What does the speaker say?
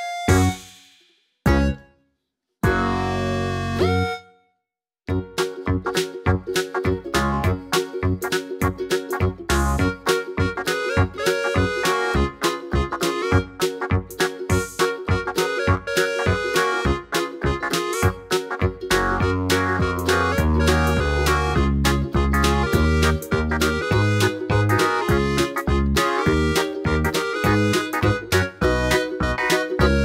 (no speech)